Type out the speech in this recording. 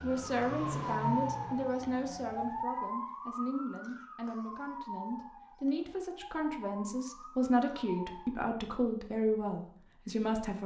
Were servants abounded, and there was no servant problem, as in England and on the continent, the need for such contrivances was not acute. Keep out the cold very well, as you must have